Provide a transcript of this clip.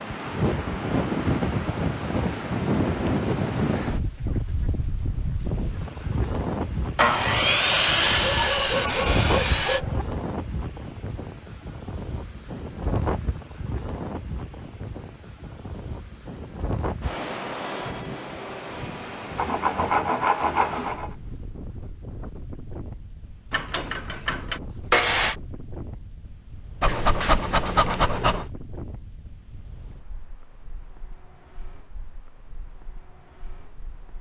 (no speech)